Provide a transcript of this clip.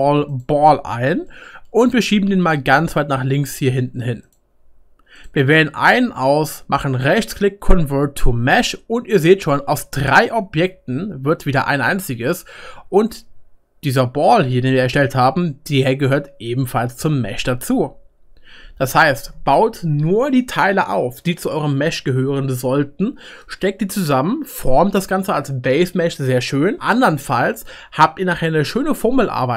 Ball ein und wir schieben den mal ganz weit nach links hier hinten hin. Wir wählen einen aus, machen Rechtsklick, Convert to Mesh und ihr seht schon, aus 3 Objekten wird wieder ein einziges und dieser Ball hier, den wir erstellt haben, der gehört ebenfalls zum Mesh dazu. Das heißt, baut nur die Teile auf, die zu eurem Mesh gehören sollten, steckt die zusammen, formt das Ganze als Base Mesh sehr schön. Andernfalls habt ihr nachher eine schöne Formelarbeit